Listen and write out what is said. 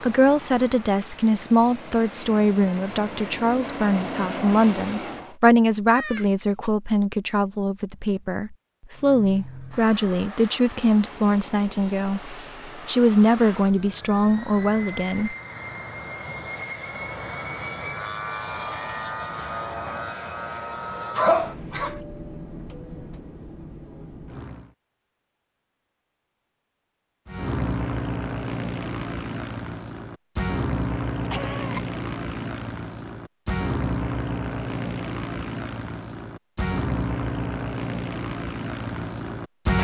A girl sat at a desk in a small third-story room of Dr. Charles Burney's house in London, writing as rapidly as her quill pen could travel over the paper. Slowly, gradually, the truth came to Florence Nightingale. She was never going to be strong or well again.